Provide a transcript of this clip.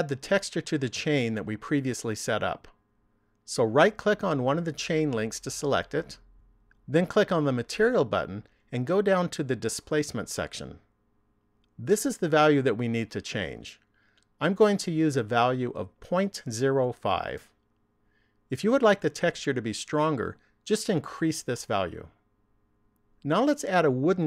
the texture to the chain that we previously set up. So right-click on one of the chain links to select it, then click on the Material button and go down to the Displacement section. This is the value that we need to change. I'm going to use a value of 0.05. If you would like the texture to be stronger, just increase this value. Now let's add a wooden